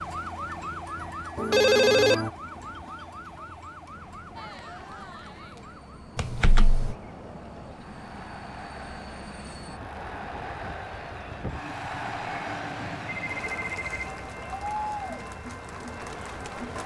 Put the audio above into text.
(no speech)